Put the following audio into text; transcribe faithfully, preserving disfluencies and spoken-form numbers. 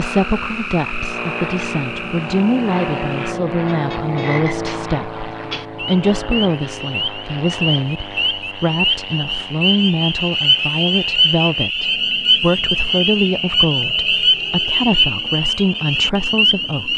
The sepulchral depths of the descent were dimly lighted by a silver lamp on the lowest step, and just below this lamp there was laid, wrapped in a flowing mantle of violet velvet, worked with fleur-de-lis of gold, a catafalque resting on trestles of oak.